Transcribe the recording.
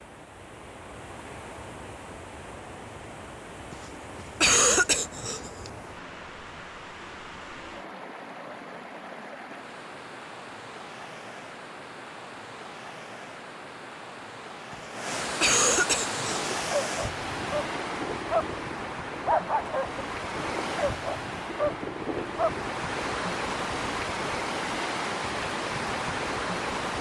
(no speech)